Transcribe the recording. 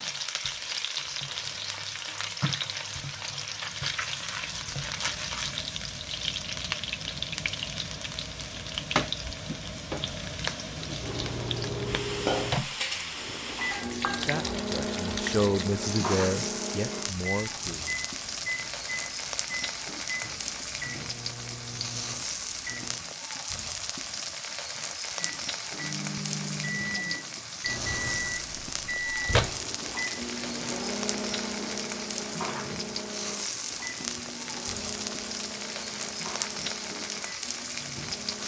That expression showed Mrs. Adair yet more clearly.